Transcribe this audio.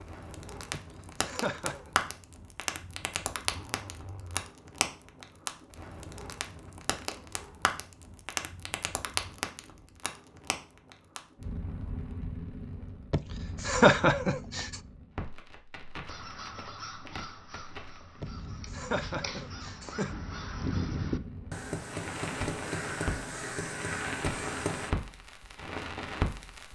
(no speech)